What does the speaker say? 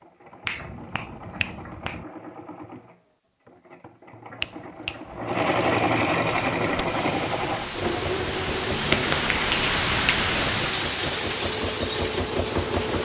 (no speech)